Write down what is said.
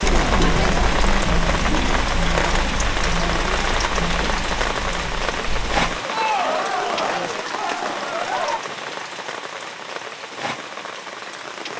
(no speech)